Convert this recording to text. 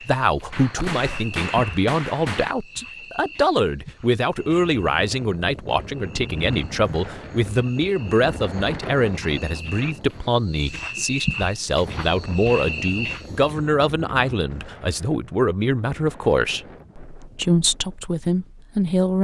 Thou, who to my thinking art beyond all doubt, a dullard, without early rising or night watching or taking any trouble, with the mere breath of knight-errantry that has breathed upon thee, seest thyself without more ado governor of an island, as though it were a mere matter of course. June stopped with him, and Hale